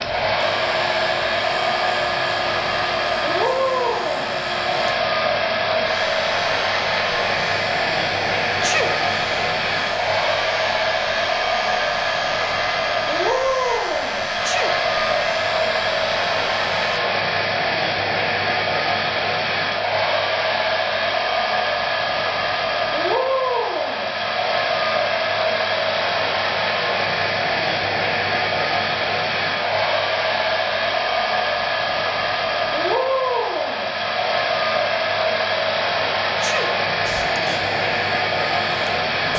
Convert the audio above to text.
(no speech)